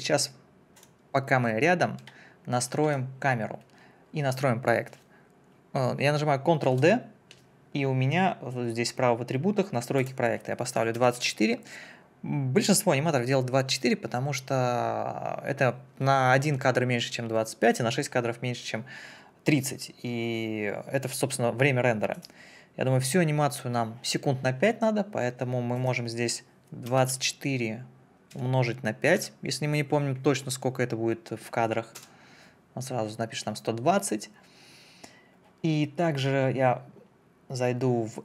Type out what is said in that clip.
Сейчас, пока мы рядом, настроим камеру и настроим проект. Я нажимаю Ctrl-D, и у меня здесь справа в атрибутах настройки проекта. Я поставлю 24. Большинство аниматоров делают 24, потому что это на 1 кадр меньше, чем 25, и на 6 кадров меньше, чем 30. И это, собственно, время рендера. Я думаю, всю анимацию нам секунд на 5 надо, поэтому мы можем здесь 24 умножить на 5, если мы не помним точно, сколько это будет в кадрах. Он сразу напишет нам 120. И также я зайду в